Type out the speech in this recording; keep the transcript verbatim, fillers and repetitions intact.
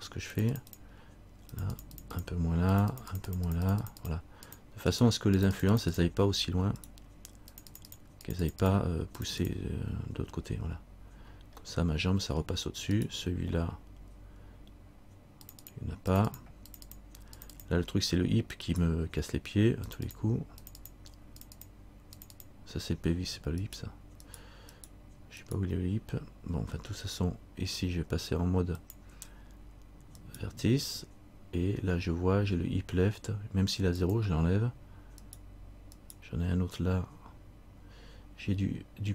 ce que je fais. Là, un peu moins là, un peu moins là, voilà. De façon à ce que les influences, elles n'aillent pas aussi loin, qu'elles n'aillent pas euh, pousser euh, de l'autre côté, voilà. Comme ça, ma jambe, ça repasse au-dessus. Celui-là, il n'y en a pas. Là, le truc, c'est le hip qui me casse les pieds à tous les coups. Ça, c'est le pelvis, c'est pas le hip, ça. Je sais pas où il est le hip. Bon, enfin, de toute façon, ici, je vais passer en mode vertice. Et là, je vois, j'ai le hip left. Même s'il a zéro, je l'enlève. J'en ai un autre là. J'ai du, du